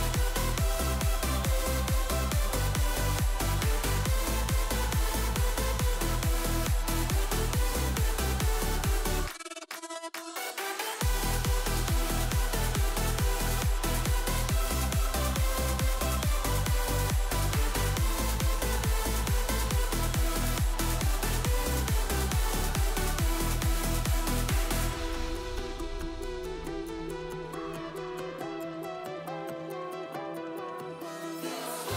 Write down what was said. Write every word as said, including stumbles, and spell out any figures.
(no speech)